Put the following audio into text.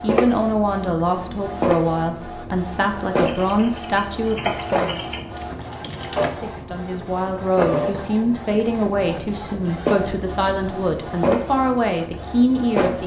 Even Onawandah lost hope for a while, and sat like a bronze statue of despair, fixed on his wild rose, who seemed fading away too soon. Go to the silent wood, and though far away, the keen ear of the